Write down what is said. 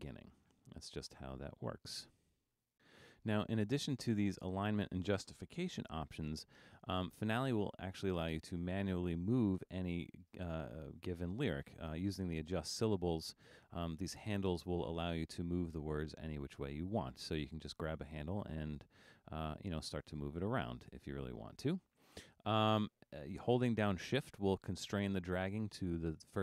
beginning. That's just how that works. Now, in addition to these alignment and justification options, Finale will actually allow you to manually move any given lyric. Using the adjust syllables, these handles will allow you to move the words any which way you want. So you can just grab a handle and start to move it around if you really want to. Holding down Shift will constrain the dragging to the first